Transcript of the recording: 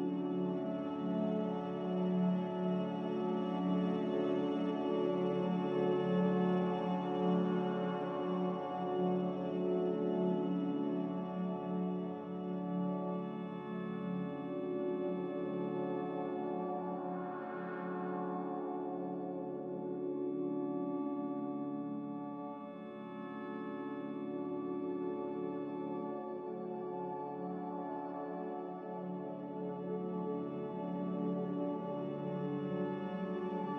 (no speech)